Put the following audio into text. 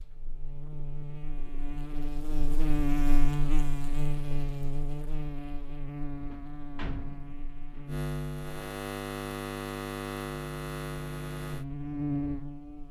(no speech)